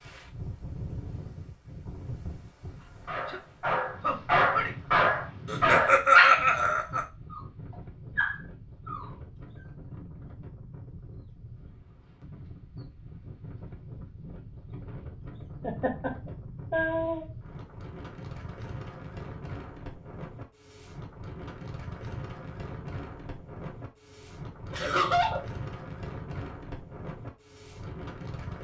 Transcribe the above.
(no speech)